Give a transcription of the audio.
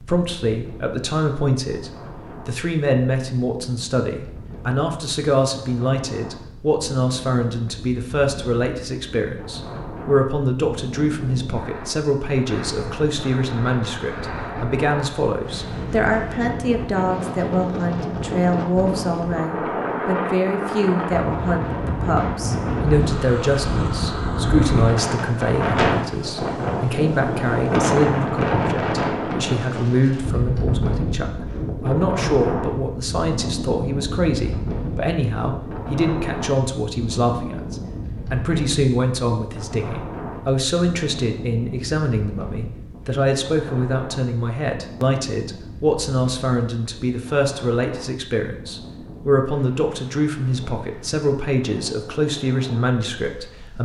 Promptly, at the time appointed, the three men met in Watson's study, and after cigars had been lighted, Watson asked Farrington to be the first to relate his experience, whereupon the doctor drew from his pocket several pages of closely written manuscript and began as follows. There are plenty of dogs that will hunt and trail wolves all round, but very few that will hunt the pups. He noted their adjustments, scrutinised the conveying apparatus, and came back carrying a cylindrical object which he had removed from an automatic chuck. I'm not sure but what the scientist thought he was crazy, but anyhow, he didn't catch on to what he was laughing at, and pretty soon went on with his digging. I was so interested in examining the mummy that I had spoken without turning my head. Lighted, Watson asked Farrington to be the first to relate his experience, whereupon the doctor drew from his pocket several pages of closely written manuscript